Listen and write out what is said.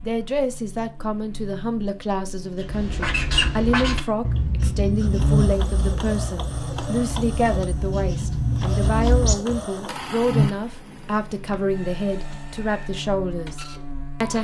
Their dress is that common to the humbler classes of the country, a linen frock extending the full length of the person, loosely gathered at the waist, and a veil or wimple broad enough, after covering the head, to wrap the shoulders.